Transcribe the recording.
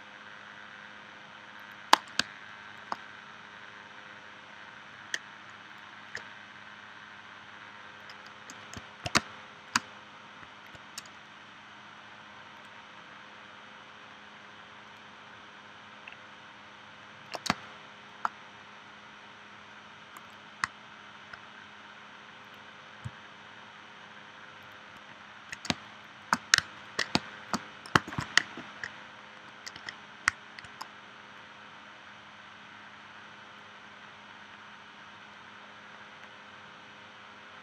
(no speech)